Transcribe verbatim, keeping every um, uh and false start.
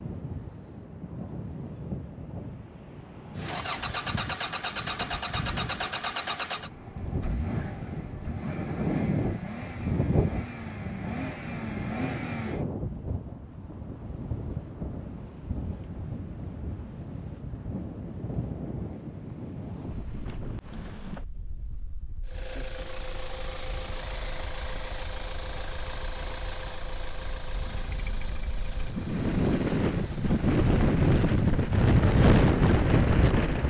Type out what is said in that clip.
(no speech)